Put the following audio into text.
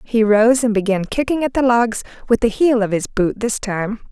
He rose and began kicking at the logs with the heel of his boot this time.